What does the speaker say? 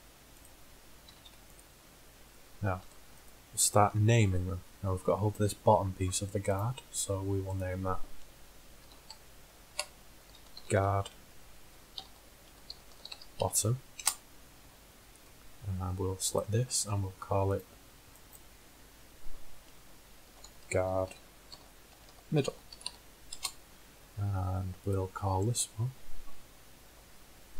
Now, we'll start naming them. Now we've got hold of this bottom piece of the guard, so we will name that guard bottom. And we'll select this and we'll call it guard middle. And we'll call this one